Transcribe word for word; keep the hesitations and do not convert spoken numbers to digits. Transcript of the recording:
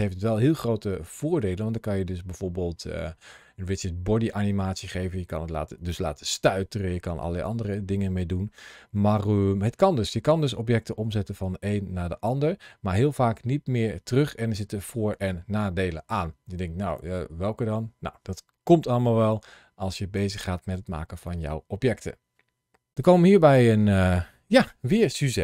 heeft wel heel grote voordelen, want dan kan je dus bijvoorbeeld uh, een rigid body animatie geven. Je kan het laten, dus laten stuiteren, je kan allerlei andere dingen mee doen. Maar uh, het kan dus. Je kan dus objecten omzetten van de een naar de ander, maar heel vaak niet meer terug en er zitten voor- en nadelen aan. Je denkt, nou, uh, welke dan? Nou, dat komt allemaal wel als je bezig gaat met het maken van jouw objecten. Dan komen we hier bij een, uh, ja, weer Suzette.